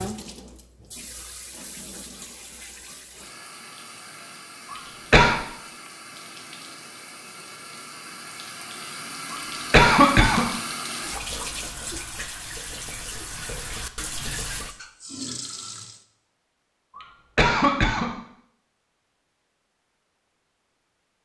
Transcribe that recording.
(no speech)